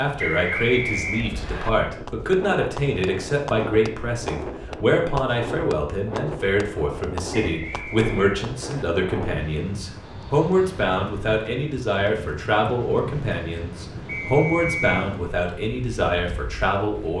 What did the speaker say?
After I craved his leave to depart, but could not obtain it except by great pressing, whereupon I farewelled him and fared forth from his city, with merchants and other companions, homewards bound without any desire for travel or companions, homewards bound without any desire for travel or